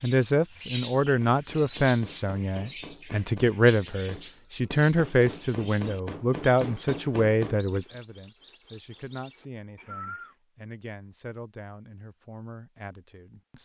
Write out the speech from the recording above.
And as if in order not to offend Sónya and to get rid of her, she turned her face to the window, looked out in such a way that it was evident that she could not see anything, and again settled down in her former attitude.